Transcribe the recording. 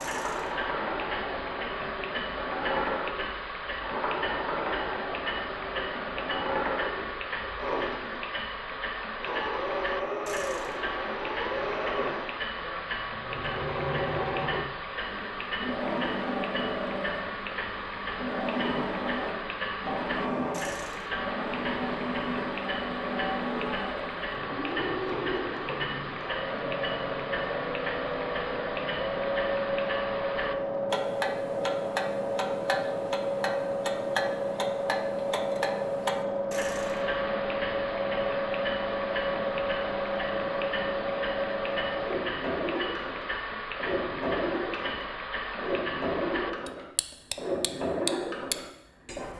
(no speech)